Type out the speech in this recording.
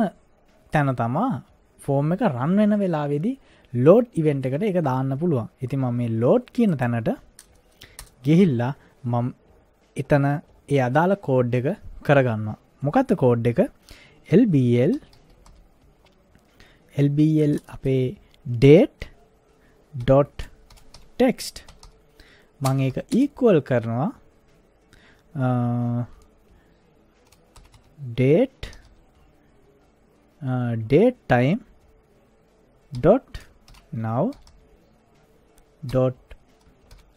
තැන තමයි ෆෝම් එක රන් වෙන වෙලාවේදී load event එකට ඒක දාන්න පුළුවන්. ඉතින් මම මේ load කියන තැනට ගිහිල්ලා මම එතන ඒ අදාළ කෝඩ් එක කරගන්නවා. මොකක්ද කෝඩ් එක? lbl අපේ date.text මම ඒක equal කරනවා date time dot now dot